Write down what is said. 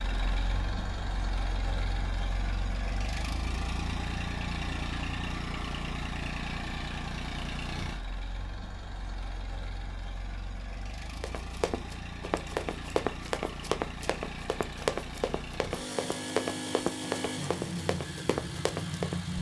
(no speech)